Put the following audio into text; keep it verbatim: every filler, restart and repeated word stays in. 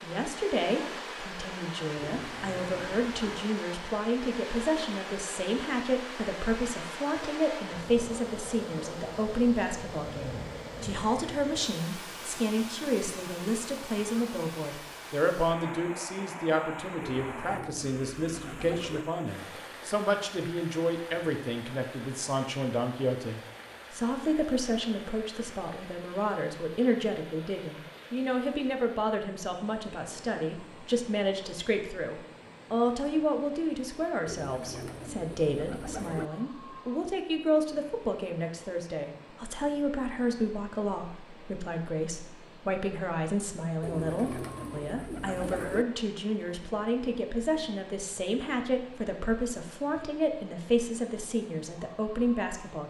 Yesterday, continued Julia, I overheard two juniors plotting to get possession of this same hatchet for the purpose of flaunting it in the faces of the seniors at the opening basketball game. She halted her machine, scanning curiously the list of plays on the billboard. Thereupon the Duke seized the opportunity of practicing this mystification upon him. So much did he enjoy everything connected with Sancho and Don Quixote. Softly the procession approached the spot where the marauders were energetically digging. You know, Hippie never bothered himself much about study, just managed to scrape through. I'll tell you what we'll do to square ourselves, said David, smiling. We'll take you girls to the football game next Thursday. I'll tell you about her as we walk along, replied Grace, wiping her eyes and smiling a little. Leah, I overheard two juniors plotting to get possession of this same hatchet for the purpose of flaunting it in the faces of the seniors at the opening basketball